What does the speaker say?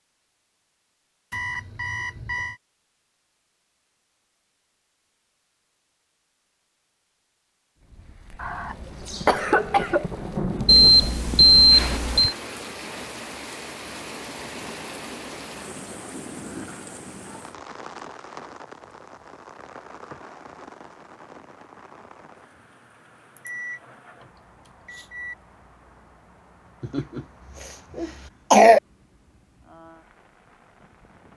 (no speech)